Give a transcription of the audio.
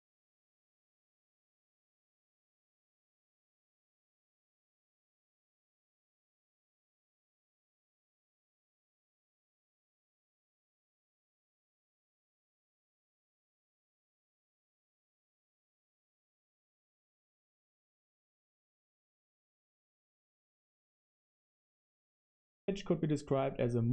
Could be described as a